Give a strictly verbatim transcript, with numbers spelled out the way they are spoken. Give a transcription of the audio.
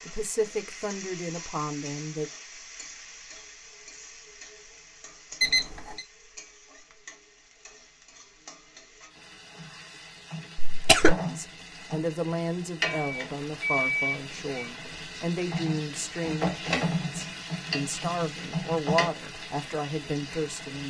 The Pacific thundered in upon them. That and of the lands of Eld on the far, far shore, and they dreamed strange dreams, been starving or water after I had been thirsting.